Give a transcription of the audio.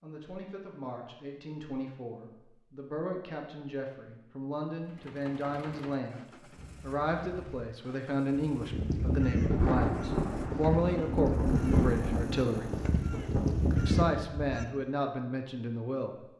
On the 25th of March, 1824, the Berwick Captain Geoffrey, from London to Van Diemen's Land, arrived at the place where they found an Englishman of the name of Blount, formerly a corporal in the British artillery. A precise man who had not been mentioned in the will.